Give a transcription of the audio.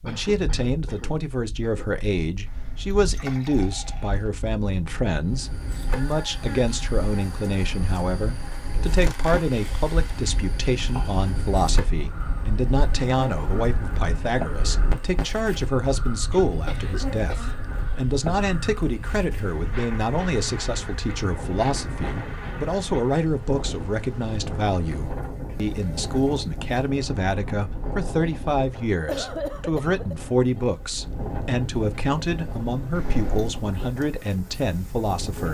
When she had attained the 21st year of her age, she was induced by her family and friends, much against her own inclination, however, to take part in a public disputation on philosophy. And did not Theano, the wife of Pythagoras, take charge of her husband's school after his death? And does not antiquity credit her with being not only a successful teacher of philosophy, but also a writer of books of recognized value? In the schools and academies of Attica for 35 years, to have written 40 books, and to have counted among her pupils 110 philosophers.